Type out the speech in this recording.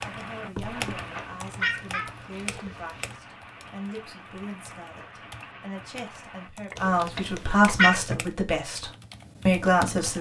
Like a hair of young hair, her eyes and skin are clearest and brightest, and lips of brilliant scarlet, and a chest and pair of arms which would pass muster with the best. Mere glance of